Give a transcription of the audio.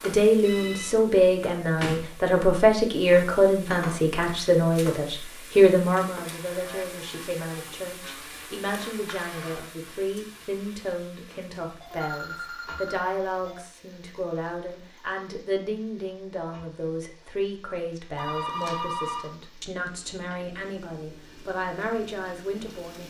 The day loomed so big and nigh that her prophetic ear could in fancy catch the noise of it, hear the murmur of the villagers as she came out of church, imagine the jangle of the 3 thin-toned Kintuck bells. The dialogues seemed to grow louder, and the ding-ding-dong of those 3 crazed bells more persistent. Not to marry anybody, but I'll marry Giles Winterbourne